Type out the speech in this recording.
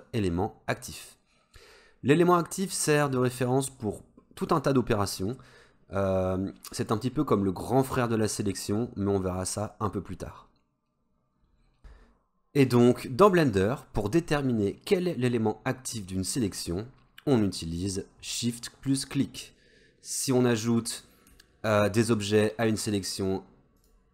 élément actif. L'élément actif sert de référence pour tout un tas d'opérations. C'est un petit peu comme le grand frère de la sélection, mais on verra ça un peu plus tard. Et donc, dans Blender, pour déterminer quel est l'élément actif d'une sélection, on utilise Shift plus clic. Si on ajoute des objets à une sélection